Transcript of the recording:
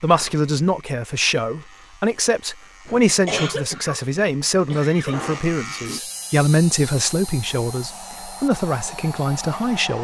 The muscular does not care for show, and except when essential to the success of his aim, seldom does anything for appearances. The alimentive has sloping shoulders, and the thoracic inclines to high shoulders.